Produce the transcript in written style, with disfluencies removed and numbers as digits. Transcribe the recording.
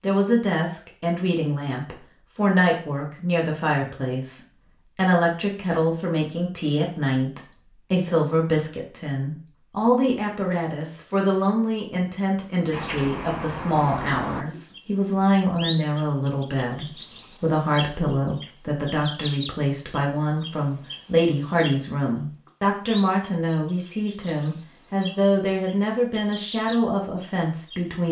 There was a desk and reading lamp for night work near the fireplace, an electric kettle for making tea at night, a silver biscuit tin, all the apparatus for the lonely, intent industry of the small hours. He was lying on a narrow little bed, with a hard pillow that the doctor replaced by one from Lady Hardy's room. Dr. Martineau received him as though there had never been a shadow of offence between